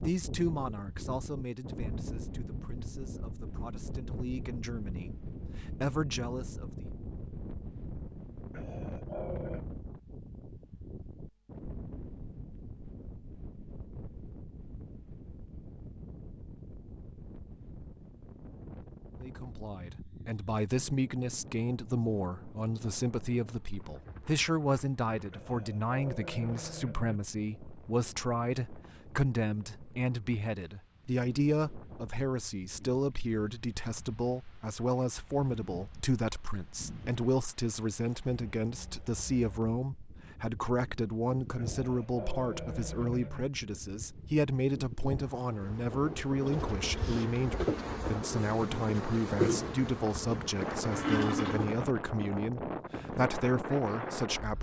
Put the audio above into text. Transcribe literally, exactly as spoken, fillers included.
These two monarchs also made advances to the princes of the Protestant League in Germany, ever jealous of the They complied, and by this meekness gained the more on the sympathy of the people. Fischer was indicted for denying the king's supremacy, was tried, condemned, and beheaded. The idea of heresy still appeared detestable as well as formidable to that prince, and whilst his resentment against the See of Rome had corrected one considerable part of his early prejudices, he had made it a point of honor never to relinquish the remainder. Since in our time prove as dutiful subjects as those of any other communion, that therefore such